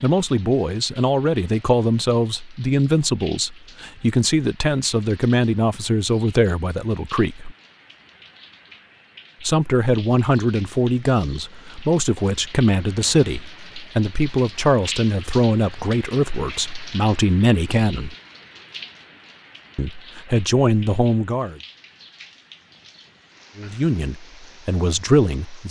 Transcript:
They're mostly boys, and already they call themselves the Invincibles. You can see the tents of their commanding officers over there by that little creek. Sumter had 140 guns, most of which commanded the city, and the people of Charleston had thrown up great earthworks, mounting many cannon. Had joined the Home Guard, Union, and was drilling